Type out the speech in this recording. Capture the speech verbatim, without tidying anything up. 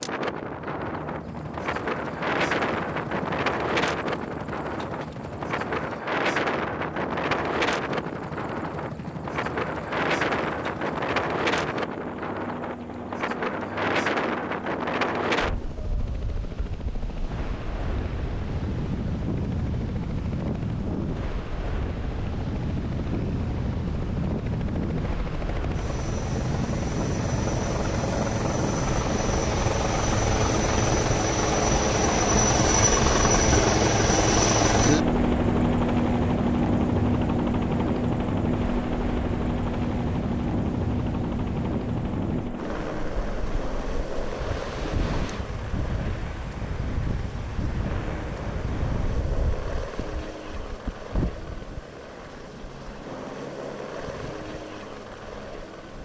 (no speech)